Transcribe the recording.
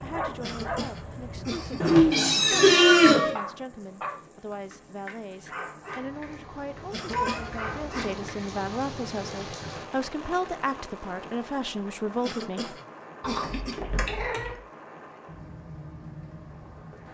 I had to join a club, an exclusive club, only for entranced gentlemen, otherwise valets, and in order to quiet all suspicion of my real status in the Van Raffles household, I was compelled to act the part in a fashion which revolted me.